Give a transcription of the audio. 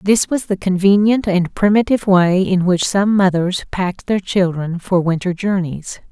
This was the convenient and primitive way in which some mothers packed their children for winter journeys.